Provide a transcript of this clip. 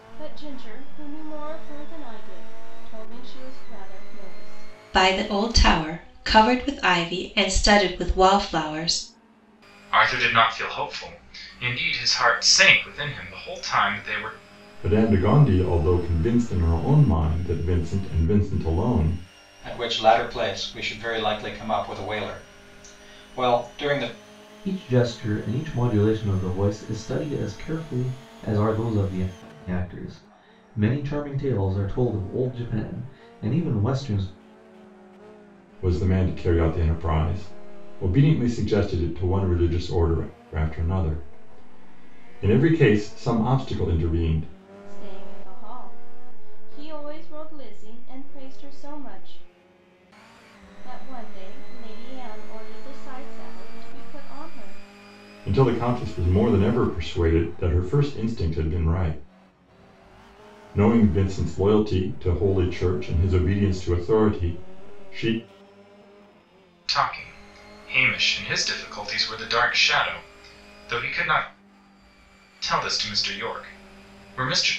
But Ginger, who knew more of her than I did, told me she was rather nervous. By the old tower, covered with ivy and studded with wallflowers, Arthur did not feel hopeful. Indeed, his heart sank within him the whole time that they were. Madame de Gondi, although convinced in her own mind that Vincent and Vincent alone, at which latter place we should very likely come up with a whaler. Well, during the... Each gesture and each modulation of the voice is studied as carefully as are those of the actors. Many charming tales are told of old Japan, and even westerns. Was the man to carry out the enterprise, obediently suggested it to one religious order after another. In every case, some obstacle intervened. Staying at the hall, he always wrote Lizzie and praised her so much that one day Lady Anne ordered the side saddle to be put on her. Until the Countess was more than ever persuaded that her first instinct had been right. Knowing Vincent's loyalty to Holy Church and his obedience to authority, she... Talking. Hamish and his difficulties were the dark shadow, though he could not tell this to Mr. York. Were Mr.